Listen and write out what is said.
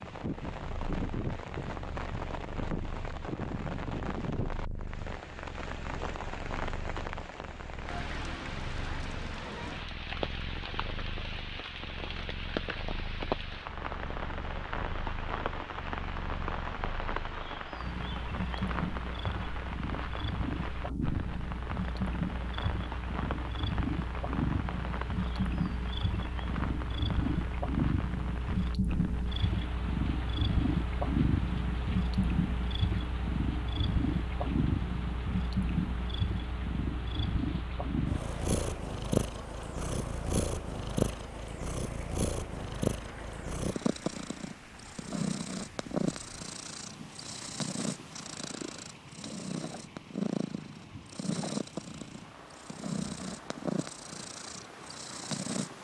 (no speech)